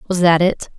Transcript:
Was that it?